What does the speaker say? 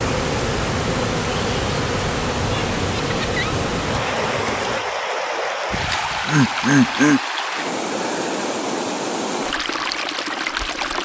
(no speech)